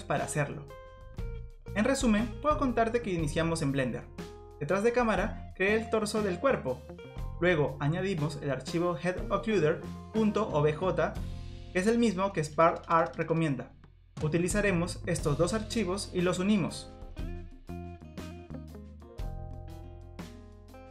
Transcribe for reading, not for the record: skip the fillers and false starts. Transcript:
para hacerlo. En resumen, puedo contarte que iniciamos en Blender. Detrás de cámara, creé el torso del cuerpo. Luego añadimos el archivo headoccluder.obj, que es el mismo que SparkArt recomienda. Utilizaremos estos dos archivos y los unimos.